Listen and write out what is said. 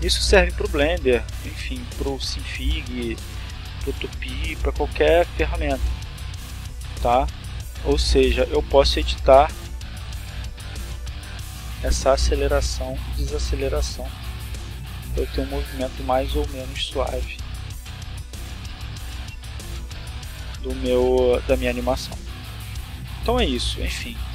Isso serve para o Blender, enfim, para o Synfig, para o Tupi, para qualquer ferramenta, tá? Ou seja, eu posso editar essa aceleração e desaceleração para eu ter um movimento mais ou menos suave da minha animação. Então é isso, enfim.